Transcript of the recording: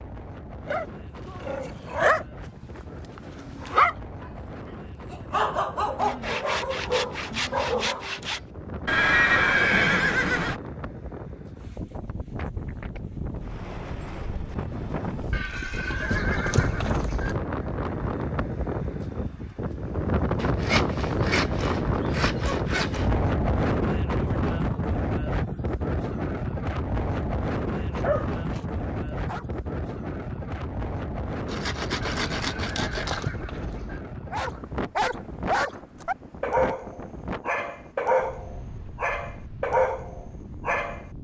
(no speech)